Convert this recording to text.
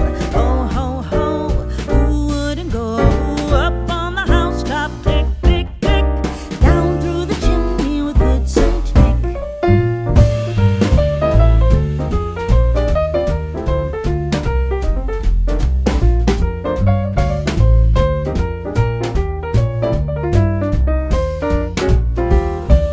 Oh, ho, ho, who wouldn't go up on the housetop, click, click, click, down through the chimney with boots and tick.